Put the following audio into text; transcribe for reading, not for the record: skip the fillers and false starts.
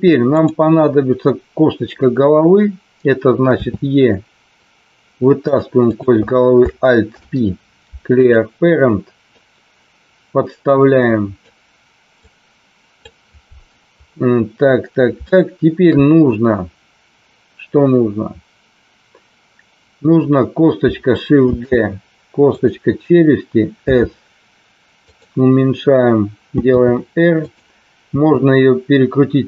Теперь нам понадобится косточка головы. Это значит Е. Вытаскиваем кость головы Alt-P. Clear Parent. Подставляем. Так. Теперь нужно. Что нужно? Нужно косточка Shift-G. Косточка челюсти S. Уменьшаем. Делаем R. Можно ее перекрутить